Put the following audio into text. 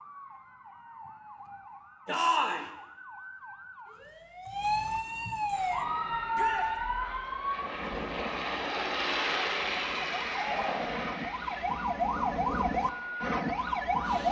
Die!